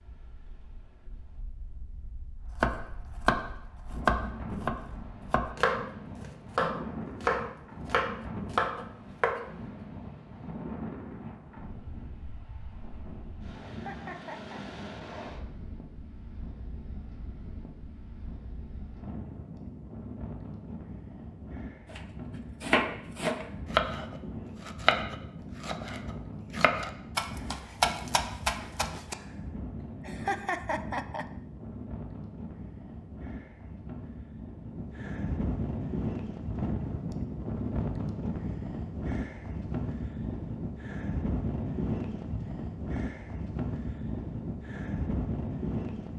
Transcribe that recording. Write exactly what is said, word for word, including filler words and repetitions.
(no speech)